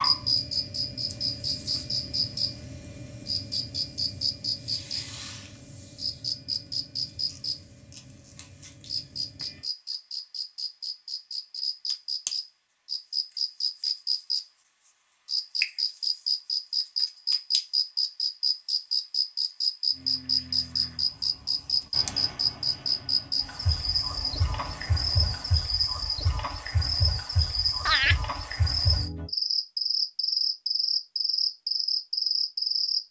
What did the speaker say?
(no speech)